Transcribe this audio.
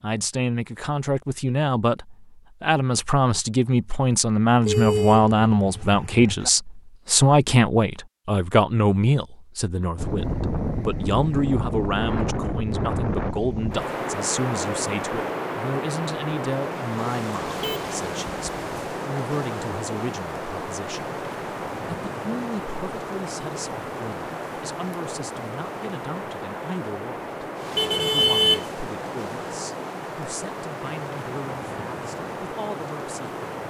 I'd stay and make a contract with you now, but Adam has promised to give me points on the management of wild animals without cages, so I can't wait." "I've got no meal," said the North Wind, "but yonder you have a ram which coins nothing but golden ducats as soon as you say to it." "There isn't any doubt in my mind," said Shakespeare, reverting to his original proposition, "that the only perfectly satisfactory life is under a system not yet adopted in either world. The one we put it through us, who set to bind the hero fast with all the ropes he could,